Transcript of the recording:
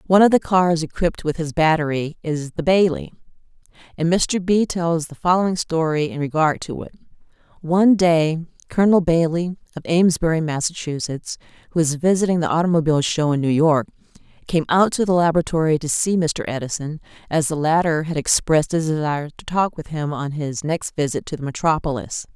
One of the cars equipped with his battery is the Bailey, and Mr. B tells the following story in regard to it. One day, Colonel Bailey of Amesbury, Massachusetts, who was visiting the automobile show in New York, came out to the laboratory to see Mr. Edison, as the latter had expressed his desire to talk with him on his next visit to the metropolis.